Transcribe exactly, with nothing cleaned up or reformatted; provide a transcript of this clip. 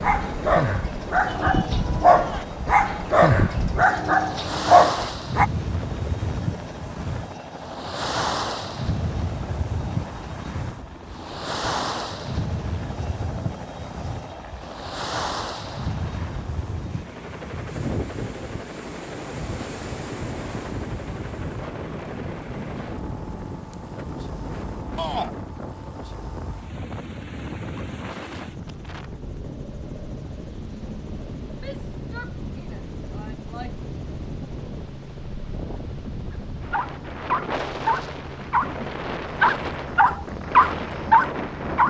(no speech)